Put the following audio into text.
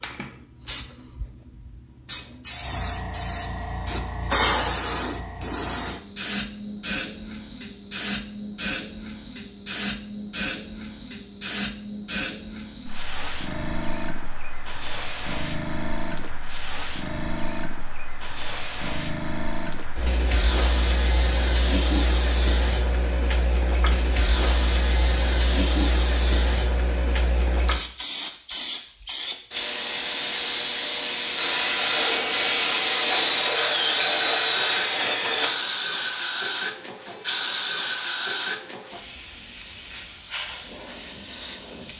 (no speech)